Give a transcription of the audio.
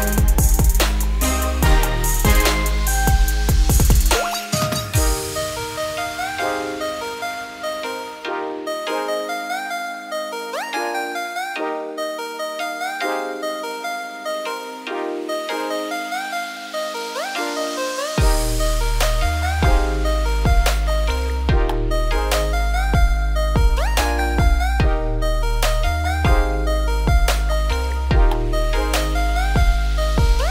(no speech)